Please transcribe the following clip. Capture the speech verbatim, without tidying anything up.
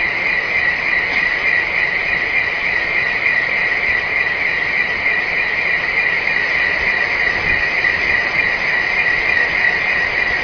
(no speech)